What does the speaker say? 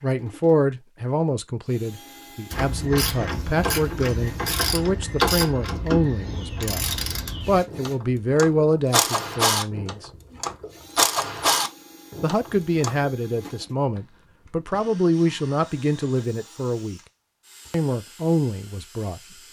Wright and Ford have almost completed the Absolute Hut patchwork building for which the framework only was brought, but it will be very well adapted for our needs. The hut could be inhabited at this moment, but probably we shall not begin to live in it for a week. The framework only was brought.